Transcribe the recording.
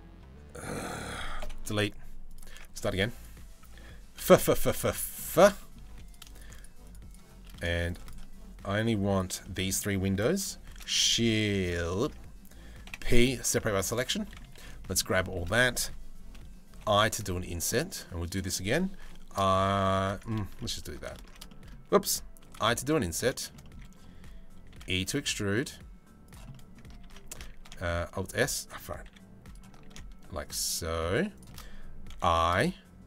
Delete. Start again. And I only want these 3 windows. Shield P, separate by selection. Let's grab all that. I to do an inset, and we'll do this again. Let's just do that. Whoops. I to do an inset. E to extrude. Alt S. Like so. I